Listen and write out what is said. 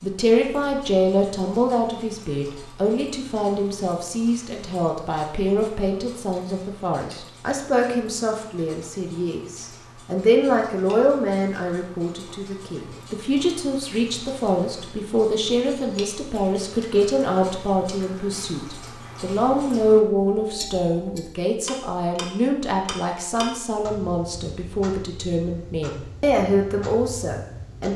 The terrified jailer tumbled out of his bed, only to find himself seized and held by a pair of painted sons of the forest. I spoke him softly and said yes, and then like a loyal man I reported to the king. The fugitives reached the forest before the sheriff and Mr. Parris could get an armed party in pursuit. The long, low wall of stone with gates of iron loomed up like some sullen monster before the determined men. I heard them also, and